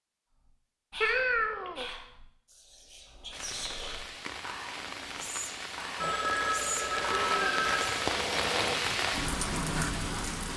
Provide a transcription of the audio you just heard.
(no speech)